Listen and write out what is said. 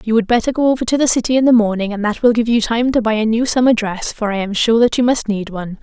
You would better go over to the city in the morning, and that will give you time to buy a new summer dress, for I am sure that you must need one.